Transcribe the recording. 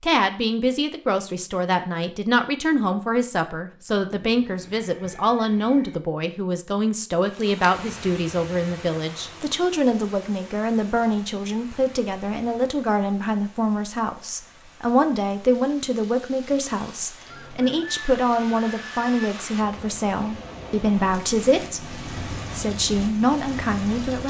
Tad, being busy at the grocery store that night, did not return home for his supper, so that the banker's visit was all unknown to the boy, who was going stoically about his duties over in the village. The children of the wigmaker and the Burney children played together in a little garden behind the former's house, and one day they went into the wigmaker's house, and each put on one of the fine wigs he had for sale. "Been about, is it?" said she, not unkindly, but